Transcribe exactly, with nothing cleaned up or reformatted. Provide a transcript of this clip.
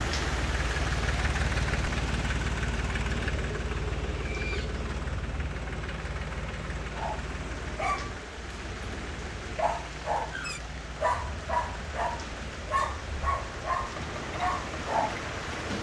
(no speech)